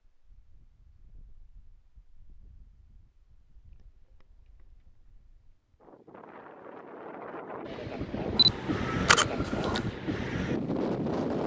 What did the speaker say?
Ada Kang Bas.